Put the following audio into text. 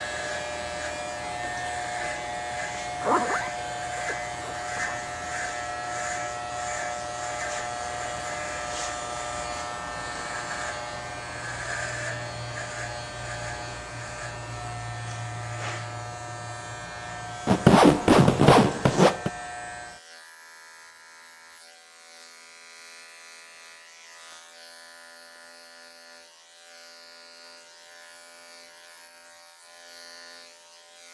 (no speech)